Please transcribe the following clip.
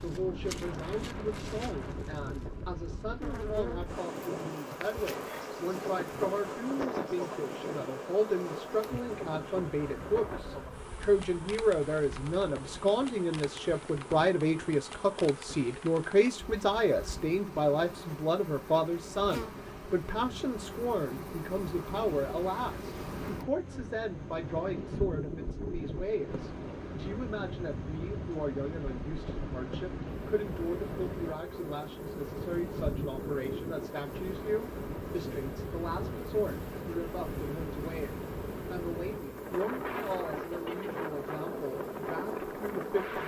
The whole ship resounded with song, and as a sudden along I thought the headway, one tried from our tombs being pushed, another holding the struggling catch on baited hooks. Trojan hero there is none, absconding in this ship with bride of Atreus' cuckold seed, nor crazed Medea, stained by life's blood of her father's son. But passion scorned, he comes with power, alas, who courts his end by drawing sword amidst these waves. Do you imagine that we, who are young and unused to hardship, could endure the filthy rags and lashings necessary to such an operation as statues do? The straits, the last resort, to rip up the wind's wave. And the lady, Roman Paul as an unusual example, back through the 50